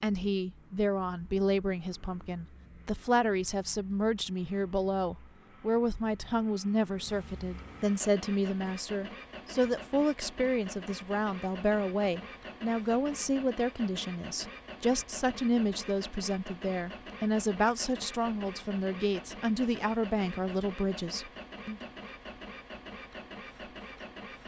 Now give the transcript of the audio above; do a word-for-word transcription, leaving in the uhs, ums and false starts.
And he, thereon, belabouring his pumpkin, "The flatteries have submerged me here below, wherewith my tongue was never surfeited." Then said to me the master, "So that full experience of this round thou bear away, now go and see what their condition is." Just such an image those presented there, and as about such strongholds from their gates unto the outer bank are little bridges.